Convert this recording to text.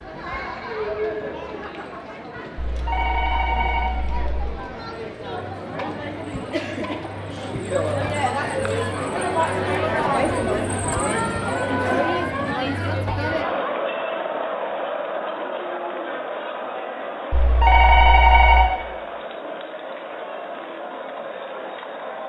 (no speech)